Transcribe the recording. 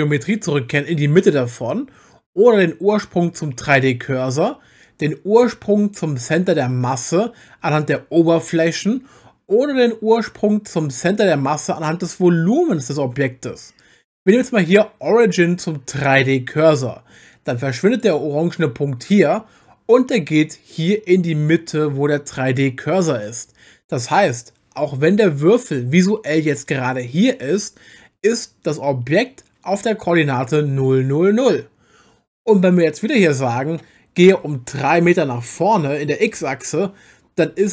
Geometrie zurückkehren in die Mitte davon oder den Ursprung zum 3D-Cursor, den Ursprung zum Center der Masse anhand der Oberflächen oder den Ursprung zum Center der Masse anhand des Volumens des Objektes. Wir nehmen jetzt mal hier Origin zum 3D-Cursor. Dann verschwindet der orangene Punkt hier und der geht hier in die Mitte, wo der 3D-Cursor ist. Das heißt, auch wenn der Würfel visuell jetzt gerade hier ist, ist das Objekt auf der Koordinate 0, 0, 0. Und wenn wir jetzt wieder hier sagen, gehe um 3 Meter nach vorne in der X-Achse, dann ist